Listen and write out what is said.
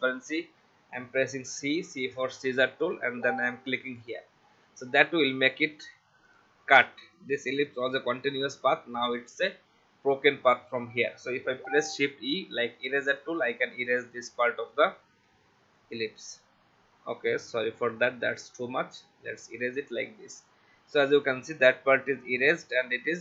transparency. I'm pressing C for scissor tool, and then I'm clicking here. So that will make it cut. This ellipse was a continuous path, now it's a broken path from here. So if I press Shift E like eraser tool, I can erase this part of the ellipse. Okay, sorry for that, that's too much. Let's erase it like this. So as you can see, that part is erased and it is